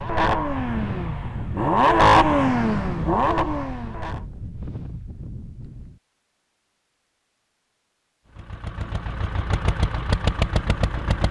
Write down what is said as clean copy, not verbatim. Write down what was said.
(no speech)